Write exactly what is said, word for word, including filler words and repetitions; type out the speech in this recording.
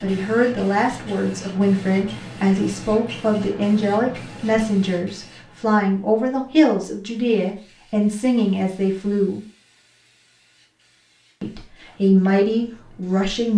But he heard the last words of Winfried as he spoke of the angelic messengers flying over the hills of Judea and singing as they flew. A mighty rushing